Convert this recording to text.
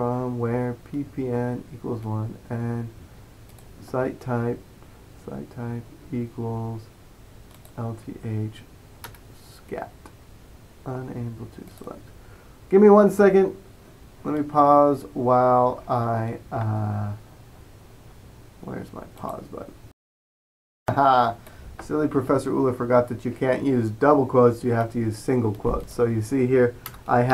from where ppn equals 1 and site type equals LTH scat. Unable to select. Give me 1 second. Let me pause while I where's my pause button? Haha. Silly Professor Ula forgot that you can't use double quotes, you have to use single quotes. So you see here I have